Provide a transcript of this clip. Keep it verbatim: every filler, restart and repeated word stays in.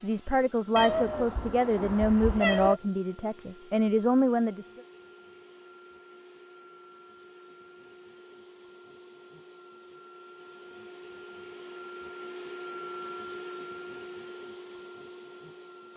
These particles lie so close together that no movement at all can be detected, and it is only when the